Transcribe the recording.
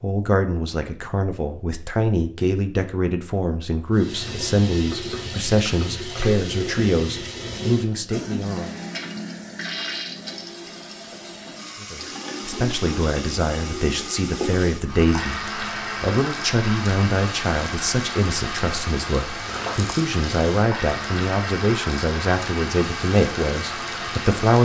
The whole garden was like a carnival, with tiny, gaily decorated forms in groups, assemblies, processions, pairs or trios, moving stately on. Especially do I desire that they should see the fairy of the daisy, a little chubby, round-eyed child with such innocent trust in his look. Conclusions I arrived at from the observations I was afterwards able to make was, that the flowers